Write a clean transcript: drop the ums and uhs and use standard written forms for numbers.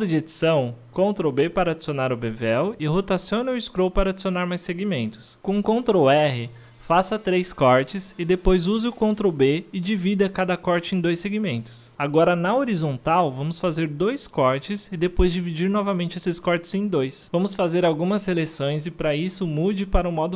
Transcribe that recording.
de edição, Ctrl B para adicionar o bevel e rotacione o scroll para adicionar mais segmentos. Com Ctrl R, faça 3 cortes e depois use o Ctrl B e divida cada corte em 2 segmentos. Agora na horizontal, vamos fazer 2 cortes e depois dividir novamente esses cortes em 2. Vamos fazer algumas seleções e para isso mude para o modo